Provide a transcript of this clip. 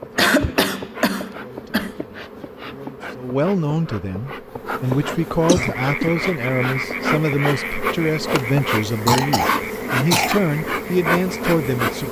well known to them, and which recalled to Athos and Aramis some of the most picturesque adventures of their youth. In his turn, he advanced toward them with